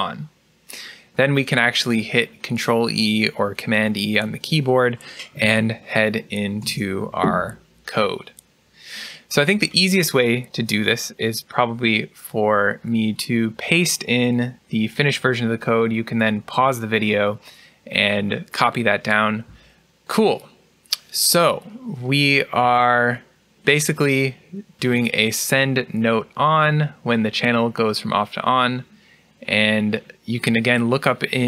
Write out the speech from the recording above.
on. Then we can actually hit Control-E or Command-E on the keyboard and head into our code. So I think the easiest way to do this is probably for me to paste in the finished version of the code. You can then pause the video and copy that down. Cool. So we are basically doing a send note on when the channel goes from off to on. And you can again look up in